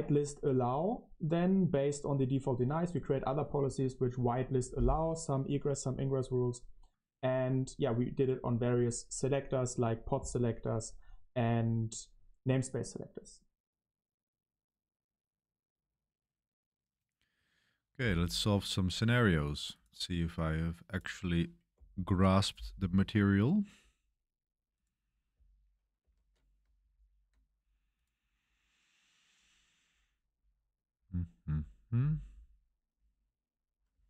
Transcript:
whitelist allow, then based on the default denies, we create other policies which whitelist allow some egress, some ingress rules. And yeah, we did it on various selectors like pod selectors and namespace selectors. Okay, let's solve some scenarios. See if I have actually grasped the material.